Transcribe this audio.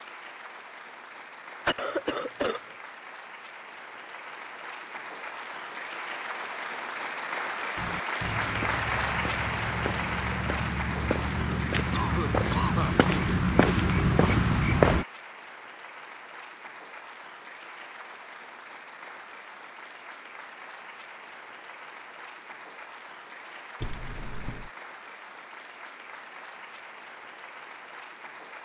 (no speech)